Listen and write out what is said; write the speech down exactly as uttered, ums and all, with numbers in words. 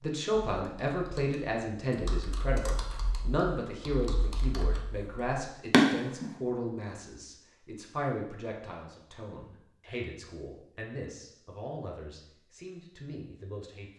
That Chopin ever played it as intended is incredible. None but the heroes of the keyboard may grasp its dense chordal masses, its fiery projectiles of tone. Hated school, and this, of all others, seemed to me the most hateful.